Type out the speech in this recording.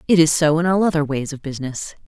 It is so in all other ways of business.